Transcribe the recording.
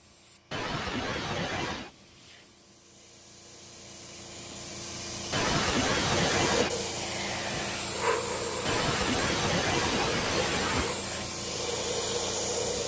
(no speech)